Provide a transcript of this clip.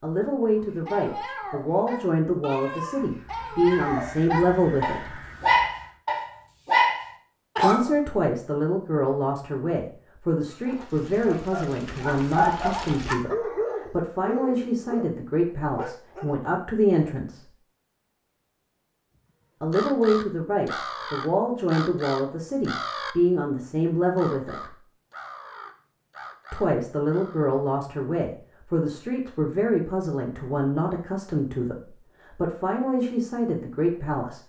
A little way to the right, a wall joined the wall of the city, being on the same level with it. Once or twice the little girl lost her way, for the streets were very puzzling to one not accustomed to them. But finally she sighted the great palace and went up to the entrance. A little way to the right, the wall joined the wall of the city, being on the same level with it. Twice the little girl lost her way, for the streets were very puzzling to one not accustomed to them. But finally she sighted the great palace